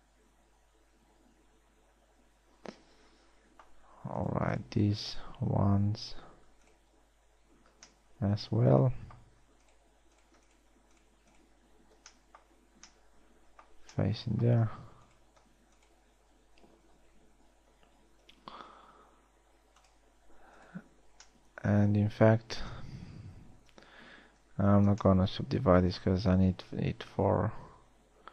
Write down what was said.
Alright, these ones as well. Facing there. And in fact, I'm not gonna subdivide this because I need it for